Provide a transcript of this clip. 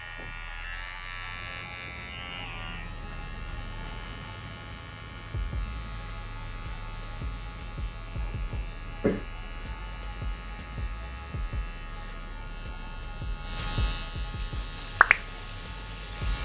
(no speech)